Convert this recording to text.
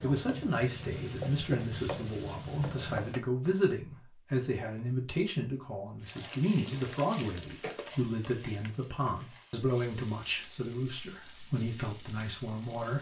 It was such a nice day that Mr. and Mrs. Wibblewobble decided to go visiting, as they had an invitation to call on Mrs. Greenie, the frog lady, who lived at the end of the pond. It was blowing too much, said the rooster, when he felt the nice warm water.